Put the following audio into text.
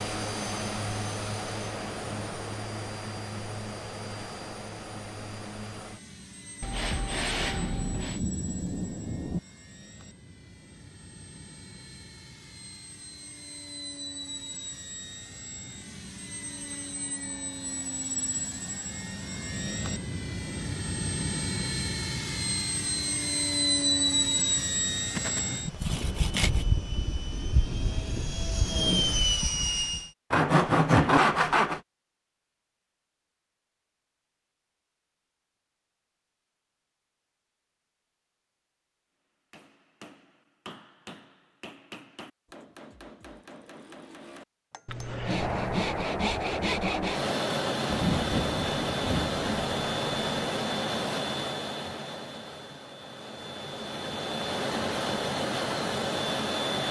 (no speech)